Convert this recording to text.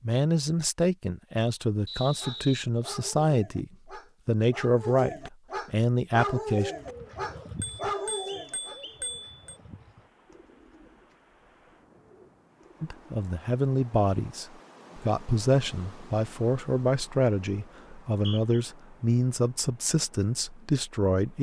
Man is mistaken as to the constitution of society, the nature of right, and the application. Of the heavenly bodies, got possession, by force or by strategy, of another's means of subsistence, destroyed